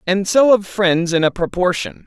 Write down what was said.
and so of friends in a proportion.